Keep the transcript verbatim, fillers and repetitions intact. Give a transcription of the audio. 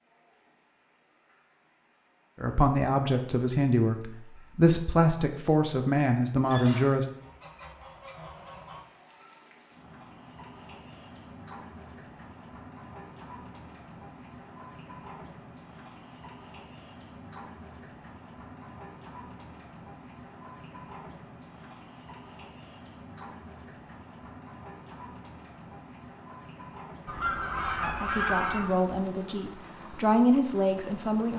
upon the objects of his handiwork. This plastic force of man is the modern jurist. As he dropped and rolled under the jeep, drawing in his legs and fumbling